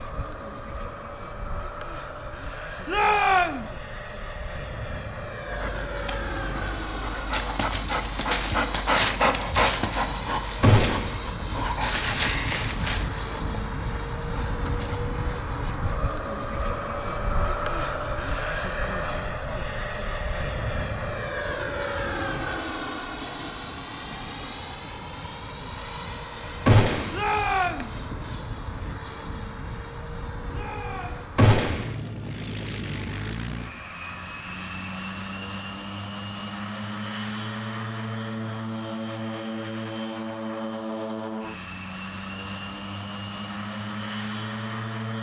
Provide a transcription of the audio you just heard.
(no speech)